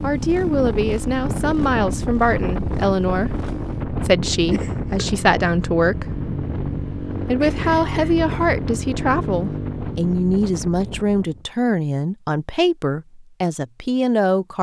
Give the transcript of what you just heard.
"Our dear Willoughby is now some miles from Barton, Eleanor," said she, as she sat down to work. "And with how heavy a heart does he travel?" "And you need as much room to turn in on paper as a P&O card."